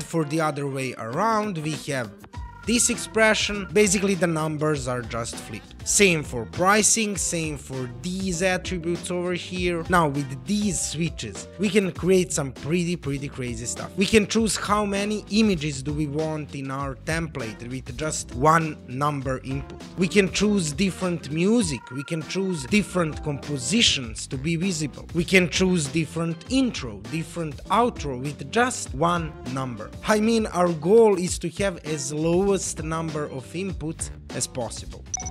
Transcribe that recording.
For the other way around, we have this expression. Basically the numbers are just flipped. Same for pricing, same for these attributes over here. Now with these switches we can create some pretty crazy stuff. We can choose how many images do we want in our template with just one number input. We can choose different music, we can choose different compositions to be visible. We can choose different intro, different outro with just one number. I mean, our goal is to have as lowest number of inputs as possible.